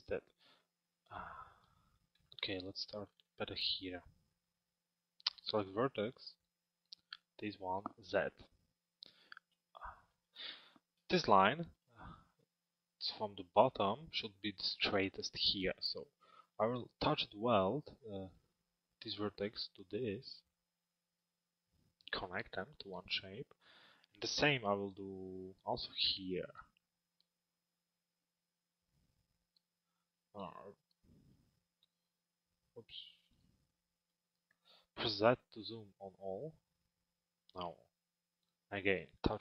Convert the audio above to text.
that. Okay, let's start better here. Select vertex, this one, Z. This line from the bottom should be the straightest here, so I will touch and weld this vertex to this, connect them to one shape, and the same I will do also here. Oops. Press Z to zoom on all. Now, again, touch